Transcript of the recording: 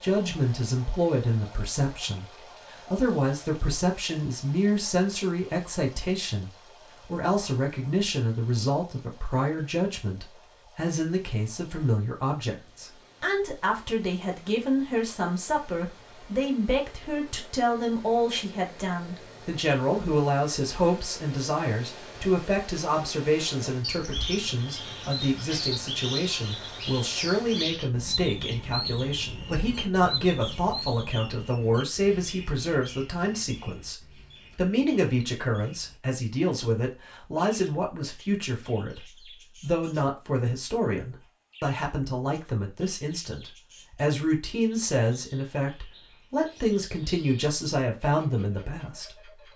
Judgment is employed in the perception; otherwise their perception is mere sensory excitation, or else a recognition of the result of a prior judgment, as in the case of familiar objects. And after they had given her some supper, they begged her to tell them all she had done. The general who allows his hopes and desires to affect his observations and interpretations of the existing situation will surely make a mistake in calculation. But he cannot give a thoughtful account of the war save as he preserves the time sequence. The meaning of each occurrence, as he deals with it, lies in what was future for it, though not for the historian. I happen to like them at this instant. As routine says, in effect, let things continue just as I have found them in the past.